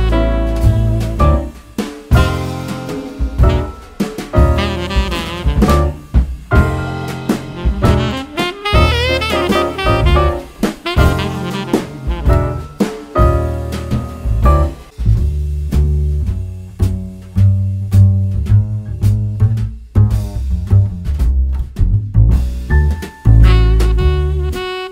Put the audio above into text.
(no speech)